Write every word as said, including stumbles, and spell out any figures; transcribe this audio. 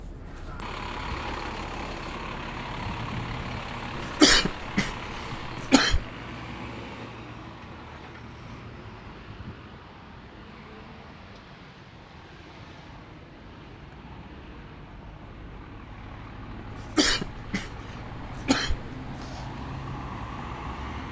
(no speech)